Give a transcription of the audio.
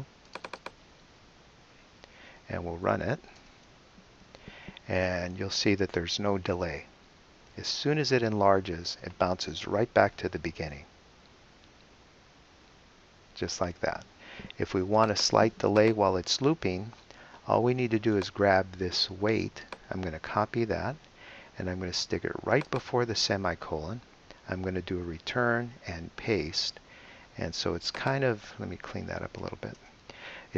And we'll run it. And you'll see that there's no delay. As soon as it enlarges, it bounces right back to the beginning. Just like that. If we want a slight delay while it's looping, all we need to do is grab this wait. I'm going to copy that, and I'm going to stick it right before the semicolon. I'm going to do a return and paste. And so it's kind of, let me clean that up a little bit.